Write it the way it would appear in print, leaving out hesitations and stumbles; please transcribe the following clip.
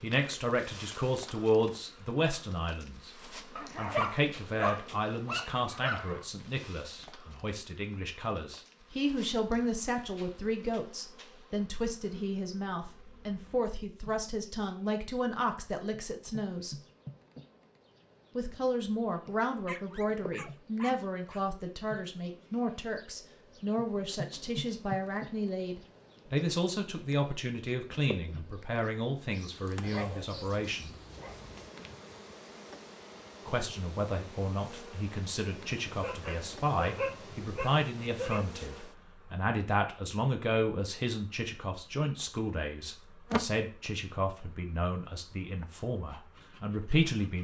He next directed his course towards the Western Islands, and from Cape de Verde Islands cast anchor at St. Nicholas, and hoisted English colours. He who shall bring the satchel with 3 goats. Then twisted he his mouth, and forth he thrust his tongue, like to an ox that licks its nose. With colours more, groundwork of broidery, never in cloth did Tartars make, nor Turks, nor were such tissues by Arachne laid. Avis also took the opportunity of cleaning and preparing all things for renewing his operation. Question of whether or not he considered Chichikov to be a spy, he replied in the affirmative, and added that, as long ago as his and Chichikov's joint school days, the said Chichikov had been known as the Informer, and repeatedly been